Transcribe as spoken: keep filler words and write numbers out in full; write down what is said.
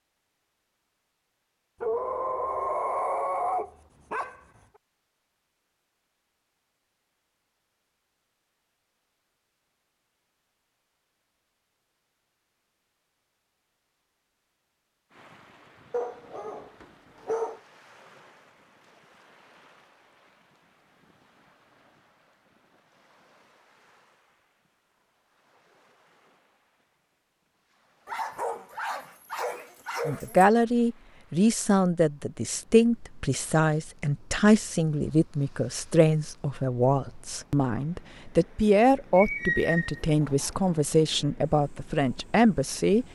And the gallery resounded the distinct, precise, enticingly rhythmical strains of a waltz. Mind that Pierre ought to be entertained with conversation about the French embassy